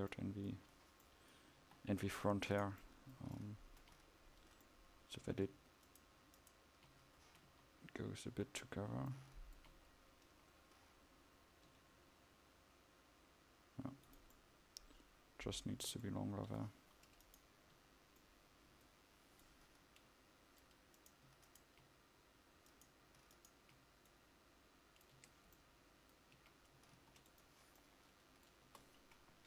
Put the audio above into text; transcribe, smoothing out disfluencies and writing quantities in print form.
irgendwie Frontier. So that it goes a bit together. Yeah. Just needs to be longer there.